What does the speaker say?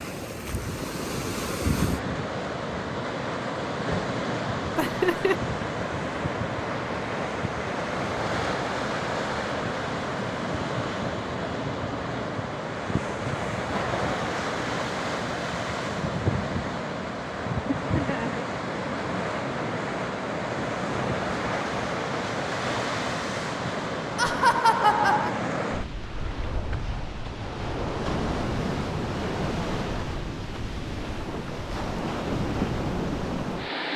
(no speech)